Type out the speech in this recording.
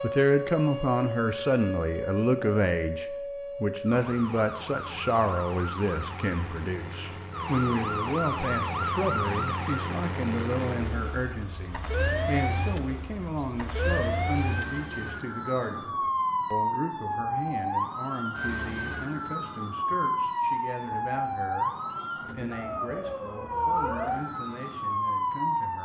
But there had come upon her suddenly a look of age, which nothing but such sorrow as this can produce. When we were well past the shrubbery, she slackened a little in her urgency, and so we came along the slope under the beeches to the garden. A droop of her hand and arm to the unaccustomed skirts she gathered about her, and a graceful, foreigner inclination that had come to her.